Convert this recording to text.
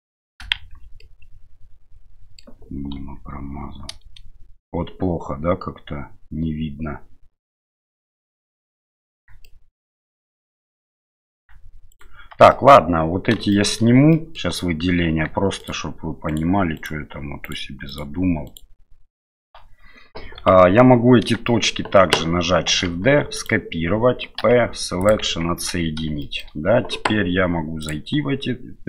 Мимо промазал. Вот плохо, да, как-то не видно. Так, ладно, вот эти я сниму сейчас выделения, просто чтобы вы понимали, что я там вот у себя задумал. Я могу эти точки также нажать Shift-D, скопировать, P, Selection, отсоединить. Да, теперь я могу зайти в эти